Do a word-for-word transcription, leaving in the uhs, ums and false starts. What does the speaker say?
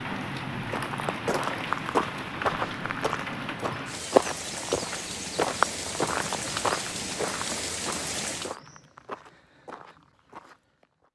(no speech)